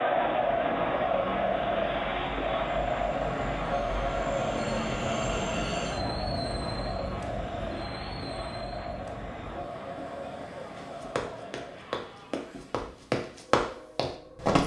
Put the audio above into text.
(no speech)